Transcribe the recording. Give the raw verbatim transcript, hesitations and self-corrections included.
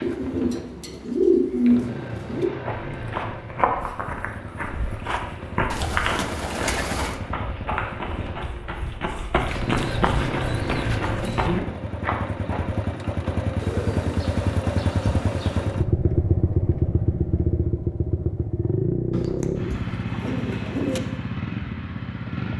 (no speech)